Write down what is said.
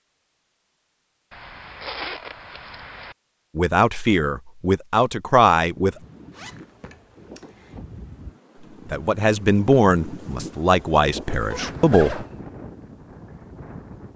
Without fear, without a cry, that what has been born must likewise perish.